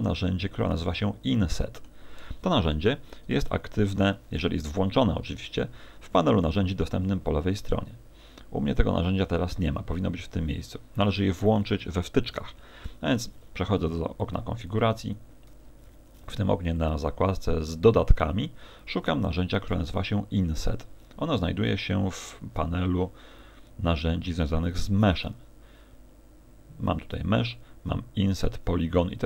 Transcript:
narzędzie, które nazywa się inset. To narzędzie jest aktywne, jeżeli jest włączone oczywiście, w panelu narzędzi dostępnym po lewej stronie. U mnie tego narzędzia teraz nie ma, powinno być w tym miejscu. Należy je włączyć we wtyczkach. A więc przechodzę do okna konfiguracji. W tym oknie na zakładce z dodatkami szukam narzędzia, które nazywa się inset. Ono znajduje się w panelu narzędzi związanych z meshem. Mam tutaj mesh, mam inset, polygon i